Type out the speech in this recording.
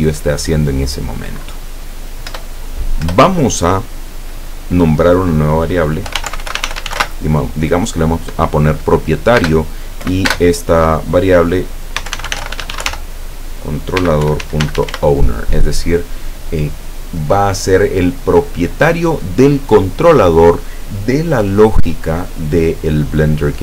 yo esté haciendo en ese momento. Vamos a nombrar una nueva variable, digamos que le vamos a poner propietario, y esta variable controlador.owner, es decir, va a ser el propietario del controlador de la lógica del Blender